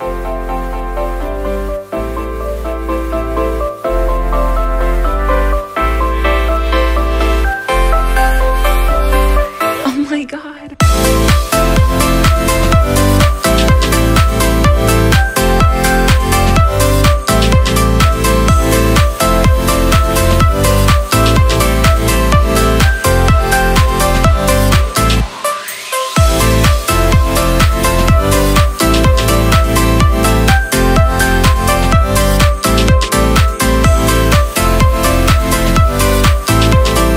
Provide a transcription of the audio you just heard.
Oh my God.